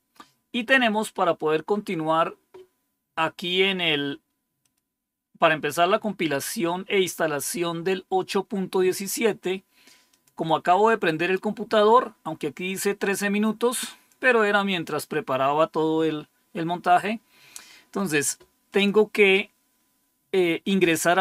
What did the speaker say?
Y tenemos para poder continuar aquí para empezar la compilación e instalación del 8.17. Como acabo de prender el computador, aunque aquí dice 13 minutos, pero era mientras preparaba todo el montaje. Entonces tengo que ingresar